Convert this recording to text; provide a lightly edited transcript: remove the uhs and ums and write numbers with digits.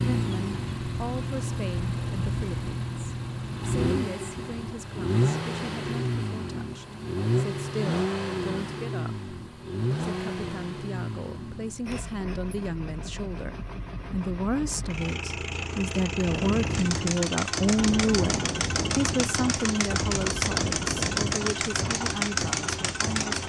gentlemen, all for Spain and the Philippines. Saying this, he drained his glass, which he had not before touched. Sit still, don't get up, said Capitan Tiago, placing his hand on the young man's shoulder. And the worst of it is that we are working toward our own ruin. This was something in their hollow sides, over which his heavy eyebrows were almost